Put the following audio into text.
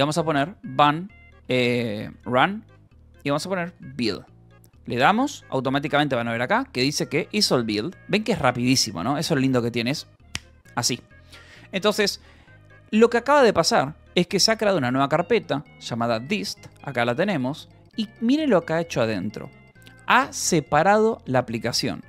vamos a poner run y vamos a poner build. Le damos, automáticamente van a ver acá que dice que hizo el build. Ven que es rapidísimo, ¿no? Eso es lo lindo que tienes. Así. Entonces, lo que acaba de pasar es que se ha creado una nueva carpeta llamada dist. Acá la tenemos. Y miren lo que ha hecho adentro. Ha separado la aplicación.